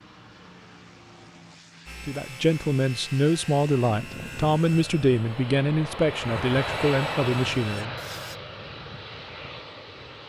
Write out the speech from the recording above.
To that gentleman's no small delight, Tom and Mr. Damon began an inspection of the electrical and other machinery.